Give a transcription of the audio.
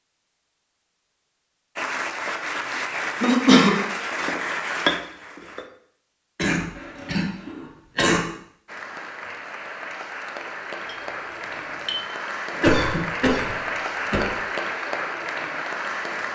(no speech)